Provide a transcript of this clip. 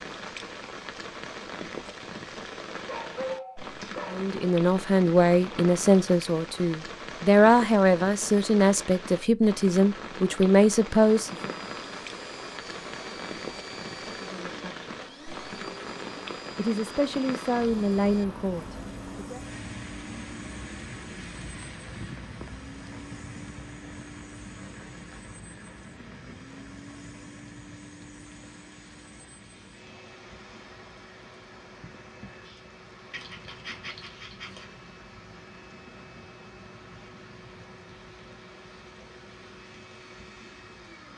And in an offhand way, in a sentence or two. There are, however, certain aspects of hypnotism which we may suppose it is especially so in the Lehman court.